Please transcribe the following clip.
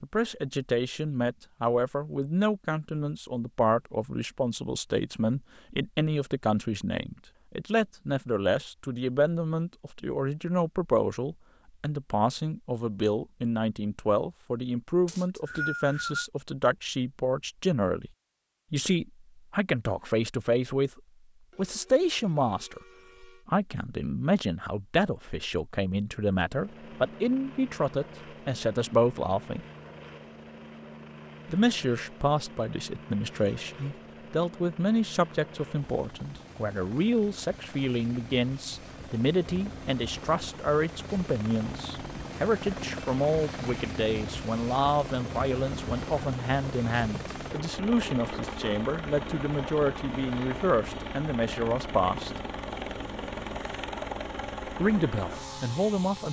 The press agitation met, however, with no countenance on the part of responsible statesmen in any of the countries named. It led, nevertheless, to the abandonment of the original proposal and the passing of a bill in 1912 for the improvement of the defences of the Dutch seaports generally. You see, I can talk face to face with the station master. I can't imagine how that official came into the matter, but in he trotted and set us both laughing. The measures passed by this administration dealt with many subjects of importance, where the real sex feeling begins, timidity and distrust are its companions, heritage from old wicked days when love and violence went often hand in hand. The dissolution of this chamber led to the majority being reversed and the measure was passed. Ring the bell and hold them off